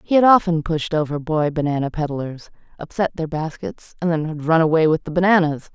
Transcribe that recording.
He had often pushed over boy banana peddlers, upset their baskets, and then had run away with the bananas.